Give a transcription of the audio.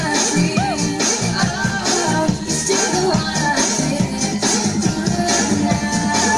(no speech)